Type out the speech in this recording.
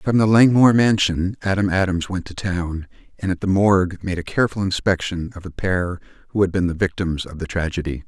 From the Langmore mansion, Adam Adams went to town, and at the morgue made a careful inspection of the pair who had been the victims of the tragedy.